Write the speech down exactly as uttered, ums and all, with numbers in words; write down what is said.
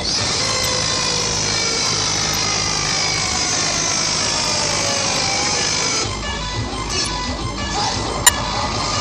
(no speech)